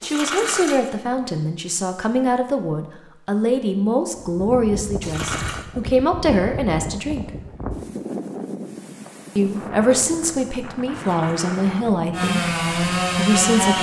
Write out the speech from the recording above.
She was no sooner at the fountain than she saw coming out of the wood a lady most gloriously dressed, who came up to her and asked to drink. Ever since we picked Mayflowers on the hill, I think. Ever since I